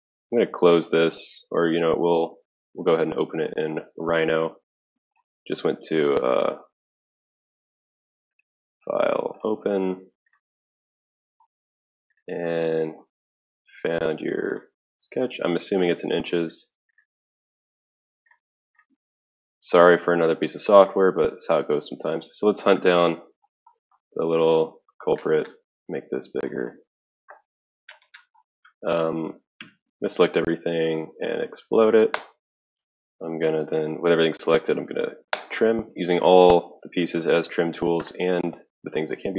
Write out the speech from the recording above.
I'm going to close this, or we'll go ahead and open it in Rhino. Just went to File, Open, and found your sketch. I'm assuming it's in inches. Sorry for another piece of software, but it's how it goes sometimes. So let's hunt down the little culprit, make this bigger. Select everything and explode it. I'm gonna then, with everything selected, I'm gonna trim using all the pieces as trim tools and the things that can be